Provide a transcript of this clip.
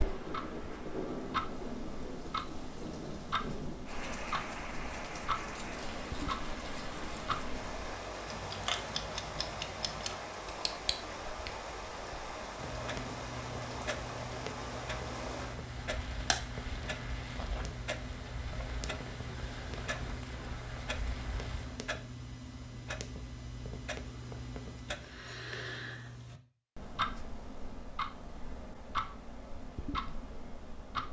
(no speech)